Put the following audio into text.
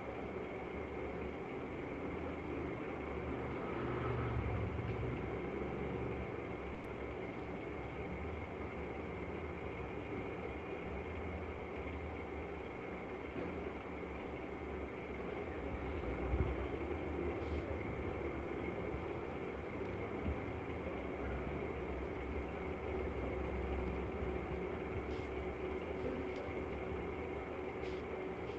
(no speech)